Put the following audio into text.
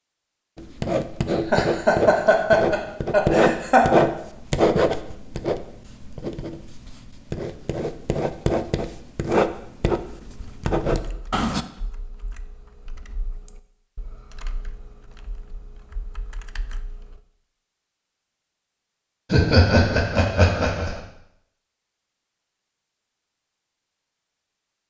(no speech)